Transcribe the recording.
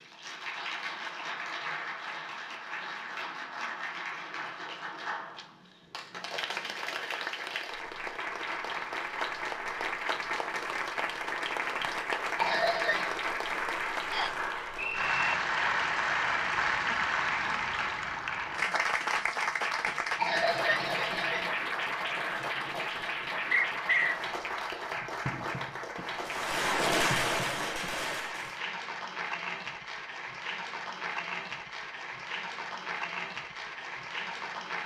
(no speech)